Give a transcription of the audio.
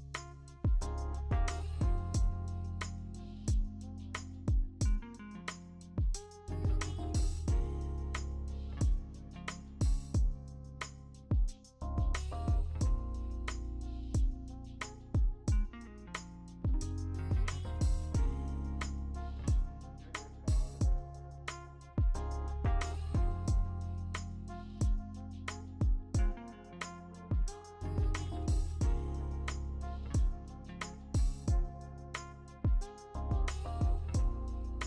(no speech)